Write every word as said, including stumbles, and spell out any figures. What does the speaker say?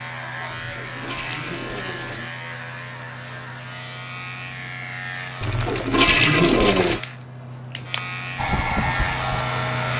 (no speech)